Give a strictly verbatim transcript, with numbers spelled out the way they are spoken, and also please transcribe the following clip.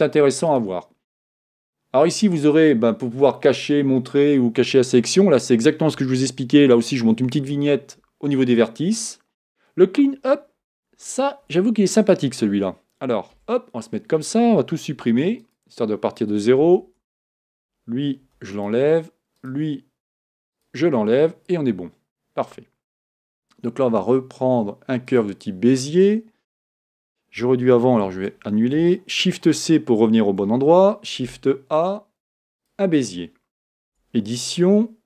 intéressant à voir. Alors ici, vous aurez, ben, pour pouvoir cacher, montrer ou cacher la sélection, là c'est exactement ce que je vous expliquais, là aussi je monte une petite vignette au niveau des vertices. Le clean up, ça, j'avoue qu'il est sympathique celui-là. Alors, hop, on va se mettre comme ça, on va tout supprimer, histoire de partir de zéro. Lui, je l'enlève, lui, je l'enlève, et on est bon. Parfait. Donc là, on va reprendre un curve de type Bézier. J'aurais dû avant, alors je vais annuler. Shift C pour revenir au bon endroit. Shift A, un Bézier. Édition,